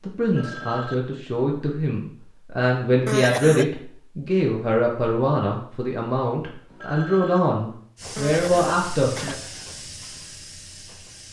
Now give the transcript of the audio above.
The prince asked her to show it to him, and when he had read it, gave her a parwana for the amount and rode on. Where were after?